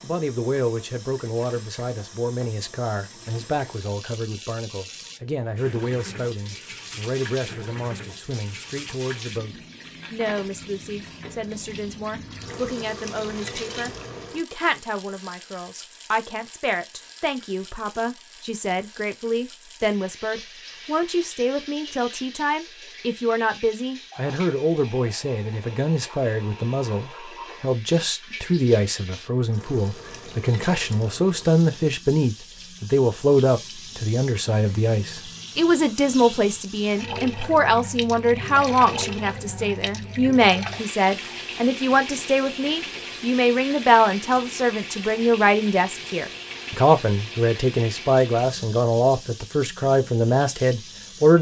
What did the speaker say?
The body of the whale which had broken water beside us bore many a scar, and his back was all covered with barnacles. Again I heard the whale spouting, and right abreast was a monster swimming straight towards the boat. "No, Miss Lucy," said Mr. Dinsmore, looking at them over his paper, "you can't have one of my curls. I can't spare it." "Thank you, papa," she said, gratefully, then whispered, "Won't you stay with me till tea time, if you are not busy?" I had heard older boys say that if a gun is fired with the muzzle held just through the ice of a frozen pool, the concussion will so stun the fish beneath that they will float up to the underside of the ice. It was a dismal place to be in, and poor Elsie wondered how long she would have to stay there. "You may," he said, "and if you want to stay with me, you may ring the bell and tell the servant to bring your writing desk here." Coffin, who had taken his spyglass and gone aloft at the first cry from the masthead, ordered